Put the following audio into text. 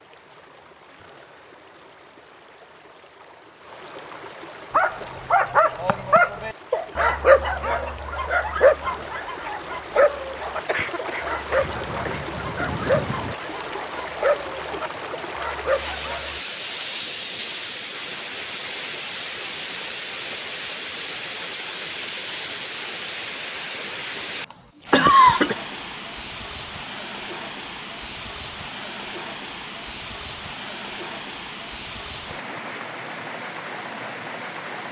(no speech)